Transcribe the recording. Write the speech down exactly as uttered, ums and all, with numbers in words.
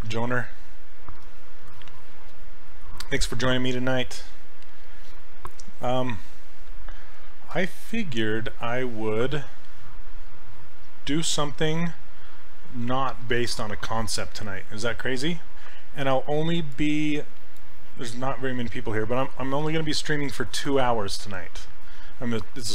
Joner. Thanks for joining me tonight. Um, I figured I would do something not based on a concept tonight. Is that crazy? And I'll only be, there's not very many people here, but I'm, I'm only going to be streaming for two hours tonight. I mean, this is